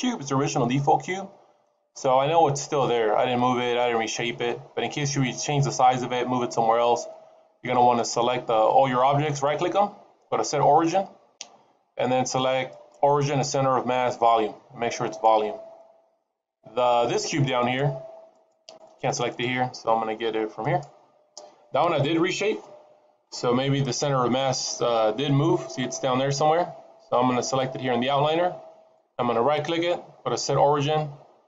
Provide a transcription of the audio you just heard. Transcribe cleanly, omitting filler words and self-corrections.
cube. It's the original default cube. So I know it's still there. I didn't move it, I didn't reshape it. But in case you change the size of it, move it somewhere else, you're going to want to select all your objects, right click them, go to set origin, and then select origin and center of mass volume. Make sure it's volume. This cube down here, can't select it here, so I'm going to get it from here. That one I did reshape, so maybe the center of mass did move. See, it's down there somewhere. So I'm going to select it here in the outliner. I'm going to right click it, go to set origin,